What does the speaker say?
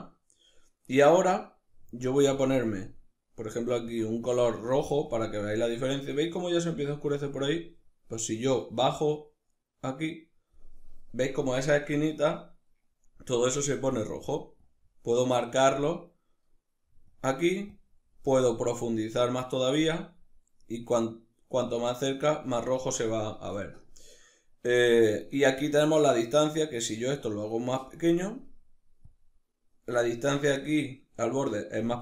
Y ahora yo voy a ponerme, por ejemplo aquí, un color rojo para que veáis la diferencia. ¿Veis cómo ya se empieza a oscurecer por ahí? Pues si yo bajo aquí, ¿veis cómo esa esquinita, todo eso se pone rojo? Puedo marcarlo aquí, puedo profundizar más todavía y cuanto más cerca, más rojo se va a ver. Y aquí tenemos la distancia, que si yo esto lo hago más pequeño, la distancia aquí al borde es más